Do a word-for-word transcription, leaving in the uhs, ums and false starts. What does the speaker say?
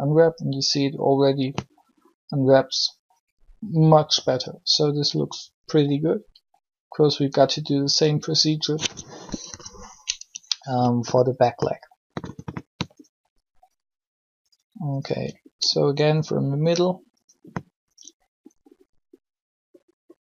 unwrapped, and you see it already unwraps much better. So this looks pretty good. Of course, we've got to do the same procedure um, for the back leg. Okay, so again from the middle,